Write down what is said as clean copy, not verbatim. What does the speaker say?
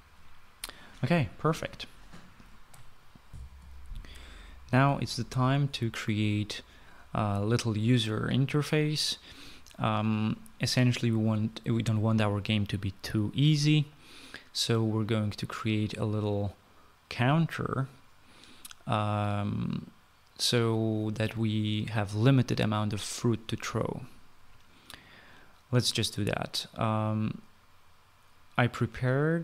Okay, perfect. Now it's the time to create a little user interface. Essentially, we don't want our game to be too easy, so we're going to create a little counter so that we have limited amount of fruit to throw. Let's just do that. I prepared